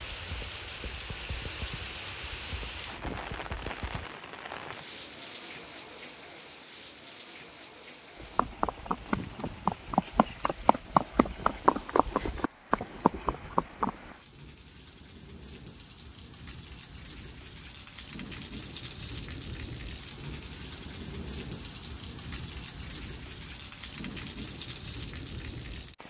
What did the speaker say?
(no speech)